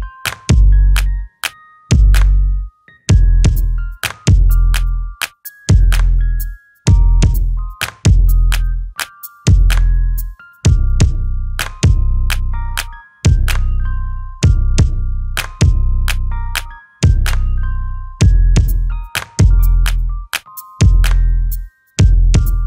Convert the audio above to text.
(no speech)